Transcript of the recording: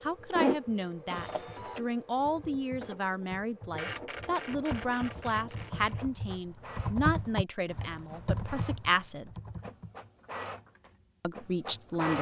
How could I have known that, during all the years of our married life, that little brown flask had contained, not nitrate of amyl, but prussic acid? Reached London.